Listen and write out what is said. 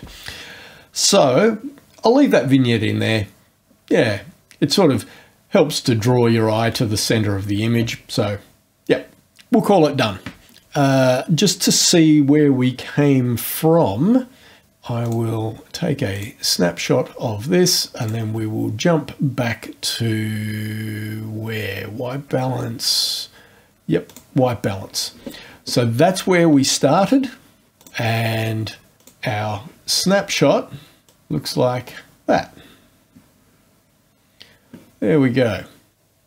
So I'll leave that vignette in there. Yeah, it sort of helps to draw your eye to the center of the image. So yeah, we'll call it done. Just to see where we came from, I will take a snapshot of this and then we will jump back to where? White balance. Yep, white balance. So that's where we started, and our snapshot looks like that. There we go.